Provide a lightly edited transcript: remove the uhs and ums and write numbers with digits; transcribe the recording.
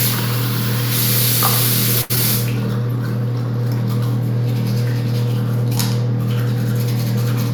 (no speech)